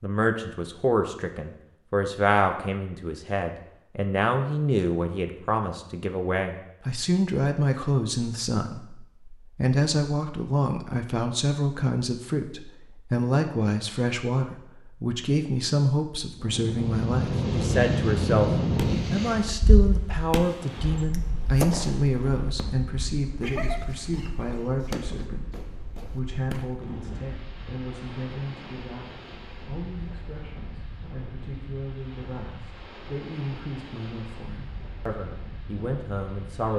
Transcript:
The merchant was horror-stricken, for his vow came into his head, and now he knew what he had promised to give away. I soon dried my clothes in the sun, and as I walked along I found several kinds of fruit, and likewise fresh water, which gave me some hopes of preserving my life. She said to herself, "Am I still in the power of the demon?" I instantly arose and perceived that it was pursued by a larger serpent, which had hold of its tail and was endeavoring to devour. All these expressions, and particularly the last, greatly increased my love for him. However, he went home and sorrowed